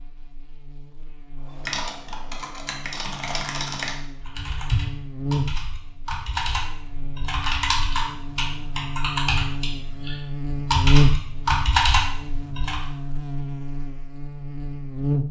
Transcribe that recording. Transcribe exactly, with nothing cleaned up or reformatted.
(no speech)